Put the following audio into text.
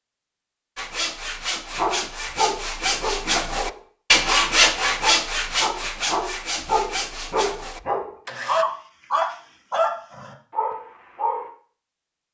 (no speech)